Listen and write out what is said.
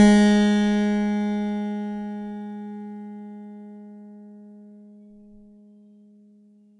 (no speech)